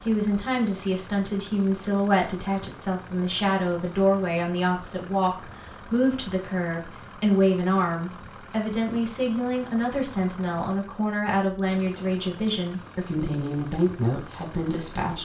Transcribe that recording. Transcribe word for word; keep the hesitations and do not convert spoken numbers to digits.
He was in time to see a stunted human silhouette detach itself from the shadow of a doorway on the opposite wall, move to the curb, and wave an arm, evidently signaling another sentinel on a corner out of Lanyard's range of vision. A containing a banknote had been dispatched